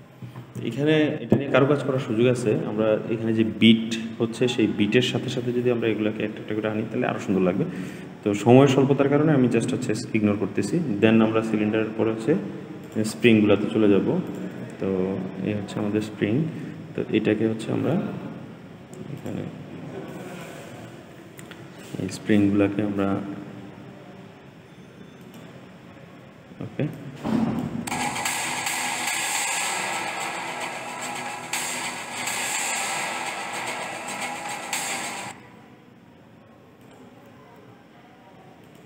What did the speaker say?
এখানে এটা নিয়ে কারো কাজ করার সুযোগ আছে। আমরা এখানে যে বিট হচ্ছে সেই বিটের সাথে সাথে যদি আমরা এগুলোকে একটা একটা করে আনি তাহলে আরও সুন্দর লাগবে। তো সময়ের স্বল্পতার কারণে আমি জাস্ট হচ্ছে ইগনোর করতেছি। দেন আমরা সিলিন্ডারের পরে হচ্ছে স্প্রিংগুলোতে চলে যাব। তো এই হচ্ছে আমাদের স্প্রিং। তো এটাকে হচ্ছে আমরা এখানে এই স্প্রিংগুলোকে আমরা ওকে